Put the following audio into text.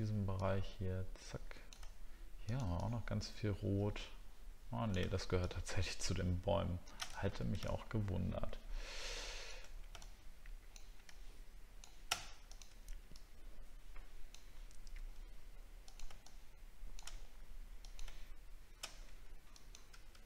diesem Bereich hier, zack. Hier haben wir auch noch ganz viel Rot. Oh ne, das gehört tatsächlich zu den Bäumen. Hätte mich auch gewundert.